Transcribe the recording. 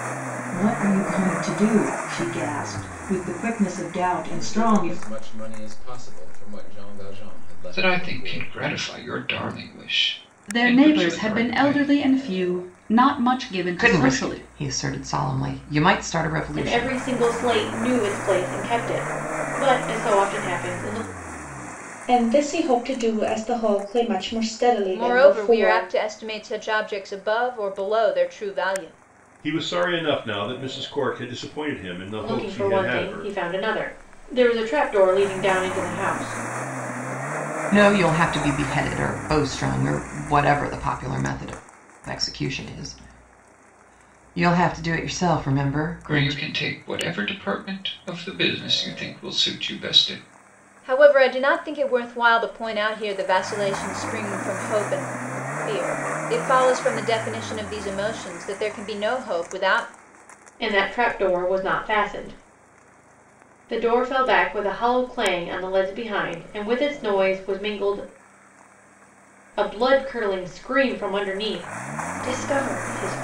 "What are you going to do?" she gasped, with the quickness of doubt and strong as much money as possible from what Jean Valjean had left. That I think can gratify your darling wish. Their neighbors had been elderly and few, not much given to socially. He asserted solemnly. "You might start a revolution." And every single slate knew its place and kept it. But, as so often happens, and this he hoped to do as the hulk lay much more steadily than before. Moreover, we are apt to estimate such objects above or below their true value. He was sorry enough now that Mrs. Cork had disappointed him in the hopes he had had of her. He found another. There was a trapdoor leading down into the house. No, you'll have to be beheaded or bowstrung or whatever the popular method of execution is. You'll have to do it yourself, remember? Or you can take whatever department of the business you think will suit you best. However, I do not think it worthwhile to point out here the vacillations springing from hope and fear. It follows from the definition of these emotions that there can be no hope without... And that trapdoor was not fastened. The door fell back with a hollow clang on the leads behind, and with its noise was mingled a blood-curdling scream from underneath. Discover his